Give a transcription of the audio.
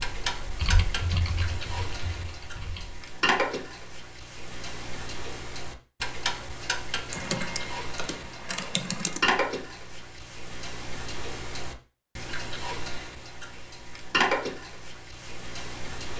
(no speech)